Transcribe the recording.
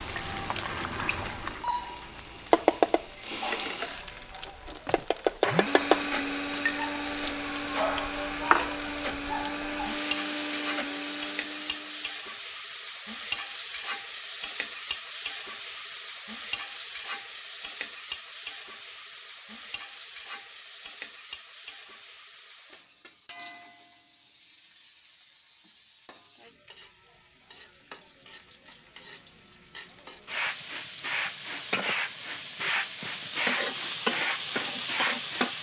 (no speech)